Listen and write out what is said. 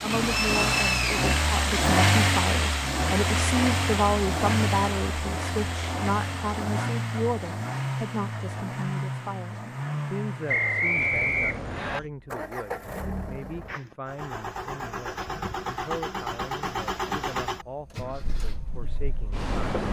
A moment more and it was caught between two fires, and it received the volley from the battery piece, which, not having received the order, had not discontinued its fire. It seems that Soon's vanguard, departing to the woods, may be confined in the same way, until the colony has given up all thoughts of forsaking the sun.